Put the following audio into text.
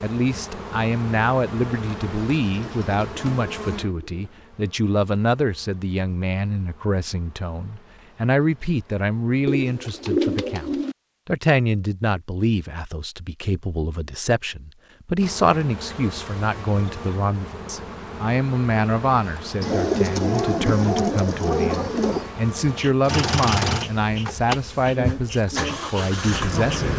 At least I am now at liberty to believe, without too much fatuity, that you love another," said the young man in a caressing tone, "and I repeat that I'm really interested for the Count." D'Artagnan did not believe Athos to be capable of a deception, but he sought an excuse for not going to the rendezvous. "I am a man of honor," said D'Artagnan, determined to come to an end, "and since your love is mine, and I am satisfied I possess it, for I do possess it,